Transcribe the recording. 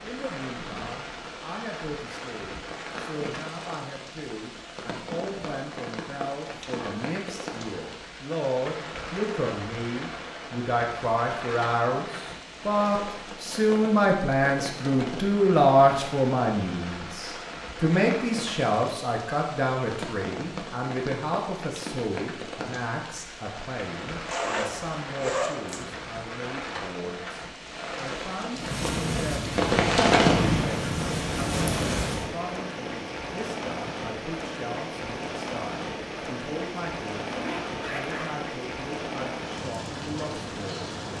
Anya go to school, so now I have to open the bell for the next year. Lord, look on me. Would I cry for hours? But soon my plans grew too large for my needs. To make these shelves, I cut down a tree, and with the help of a saw, an axe, a plane, and some more tools, I made boards. I found this time I put shelves on the side to hold my wood, and then I could look like a shop full of stores.